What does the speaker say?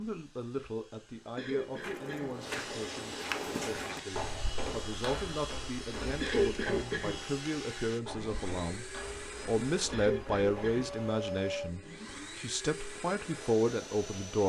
a little at the idea of anyone's proportion but resolving not to be again overcome by trivial appearances of alarm, or misled by a raised imagination, she stepped quietly forward and opened the door.